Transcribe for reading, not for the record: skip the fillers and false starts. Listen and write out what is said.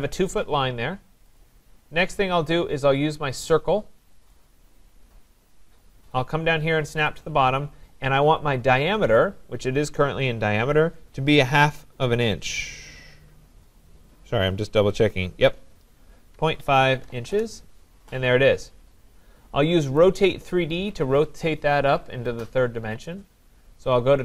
a 2-foot line there. Next thing I'll do is I'll use my circle. I'll come down here and snap to the bottom, and I want my diameter, which it is currently in diameter, to be 1/2 of an inch. Sorry, I'm just double checking. Yep, 0.5 inches, and there it is. I'll use Rotate 3D to rotate that up into the 3rd dimension. So I'll go to